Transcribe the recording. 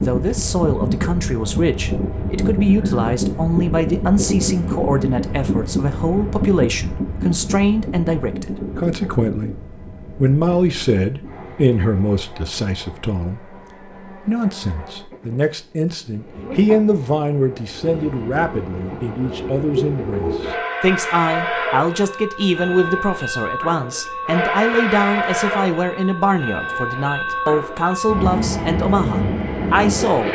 Though this soil of the country was rich, it could be utilized only by the unceasing coordinate efforts of a whole population, constrained and directed. Consequently, when Molly said, in her most decisive tone, "Nonsense," the next instant he and the vine were descended rapidly in each other's embrace. Thinks I'll just get even with the professor at once, and I lay down as if I were in a barnyard for the night. Both Council Bluffs and Omaha, I saw